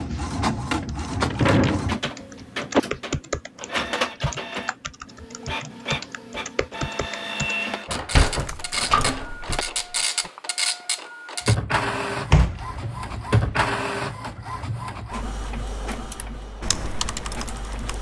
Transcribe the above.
(no speech)